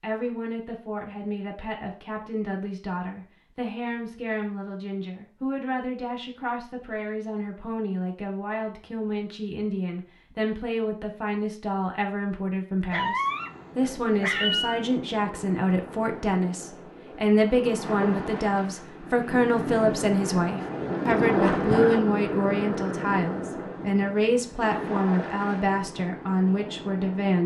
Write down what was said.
Everyone at the fort had made a pet of Captain Dudley's daughter, the harum-scarum little Ginger, who would rather dash across the prairies on her pony like a wild Comanche Indian than play with the finest doll ever imported from Paris. This one is for Sergeant Jackson out at Fort Dennis, and the biggest one with the doves for Colonel Phillips and his wife, covered with blue and white oriental tiles, and a raised platform of alabaster on which were divans